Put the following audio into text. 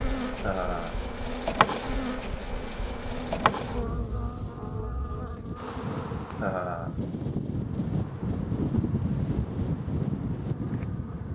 (no speech)